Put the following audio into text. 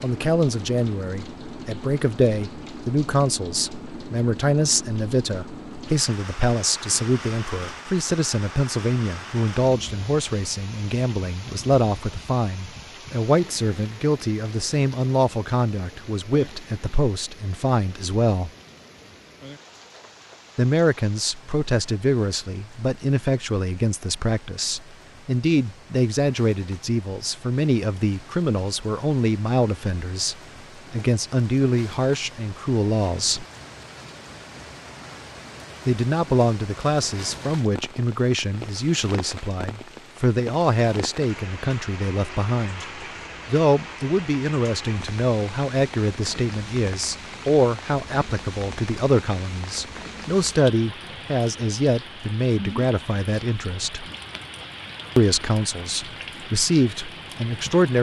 On the calends of January, at break of day, the new consuls, Mamertinus and Navita, hastened to the palace to salute the emperor. A free citizen of Pennsylvania who indulged in horse racing and gambling was let off with a fine. A white servant guilty of the same unlawful conduct was whipped at the post and fined as well. The Americans protested vigorously but ineffectually against this practice. Indeed, they exaggerated its evils, for many of the criminals were only mild offenders against unduly harsh and cruel laws. They did not belong to the classes from which immigration is usually supplied, for they all had a stake in the country they left behind. Though it would be interesting to know how accurate this statement is, or how applicable to the other colonies. No study has as yet been made to gratify that interest. Various consuls received an extraordinary